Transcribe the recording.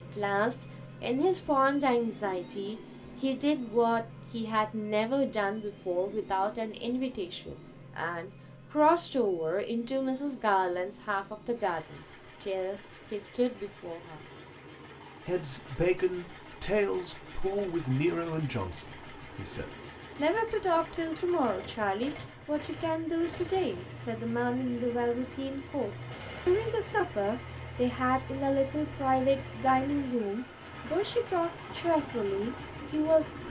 At last, in his fond anxiety, he did what he had never done before without an invitation, and crossed over into Mrs. Garland's half of the garden, till he stood before her. "Heads bacon, tails pool with Nero and Johnson," he said. "Never put off till tomorrow, Charlie, what you can do today," said the man in the velveteen coat. During the supper they had in the little private dining room, though she talked cheerfully, he was